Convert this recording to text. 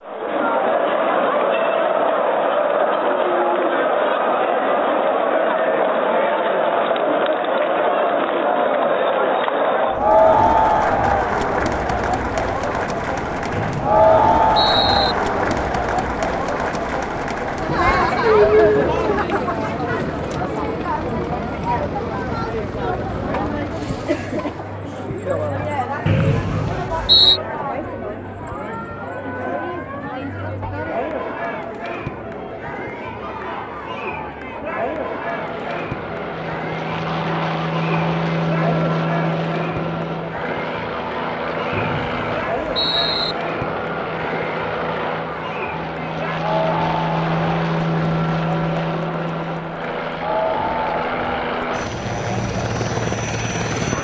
(no speech)